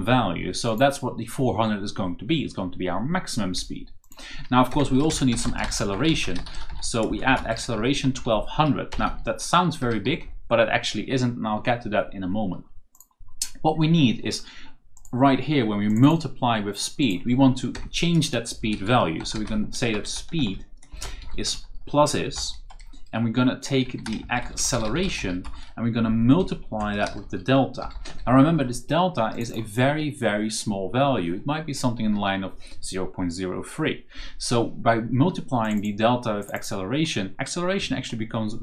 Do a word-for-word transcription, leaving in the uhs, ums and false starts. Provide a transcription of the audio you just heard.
value. So that's what the four hundred is going to be. It's going to be our maximum speed. Now, of course, we also need some acceleration. So we add acceleration twelve hundred. Now, that sounds very big, but it actually isn't, and I'll get to that in a moment. What we need is right here, when we multiply with speed, we want to change that speed value. So we can say that speed is plus is, and we're going to take the acceleration and we're going to multiply that with the delta. Now remember, this delta is a very, very small value. It might be something in the line of zero point zero three. So by multiplying the delta with acceleration, acceleration actually becomes